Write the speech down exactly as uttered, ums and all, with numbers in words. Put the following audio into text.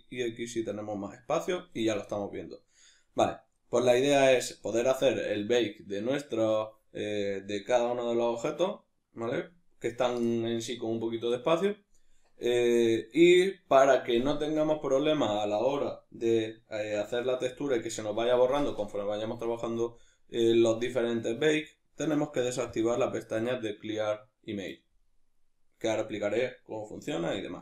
y aquí sí tenemos más espacio y ya lo estamos viendo. Vale, pues la idea es poder hacer el bake de nuestro, eh, de cada uno de los objetos, ¿vale? Que están en sí con un poquito de espacio. Eh, y para que no tengamos problemas a la hora de eh, hacer la textura y que se nos vaya borrando conforme vayamos trabajando eh, los diferentes bake, tenemos que desactivar la pestaña de Clear Image, que ahora explicaré cómo funciona y demás.